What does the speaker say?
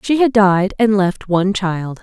She had died and left one child.